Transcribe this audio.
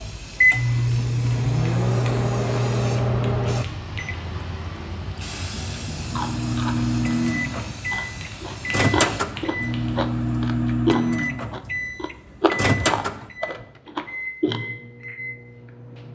(no speech)